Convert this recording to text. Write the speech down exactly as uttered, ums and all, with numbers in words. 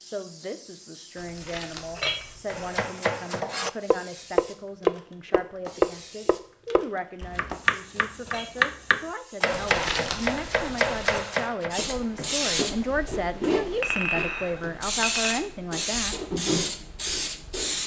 So this is the strange animal, said one of the newcomers, putting on his spectacles and looking sharply at the captive. Do you recognize the species, Professor? So I said no, and the next time I saw George Charlie, I told him the story, and George said, we don't use synthetic flavor, alfalfa, or anything like that.